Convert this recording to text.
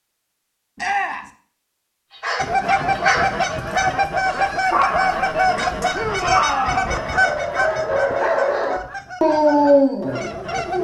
(no speech)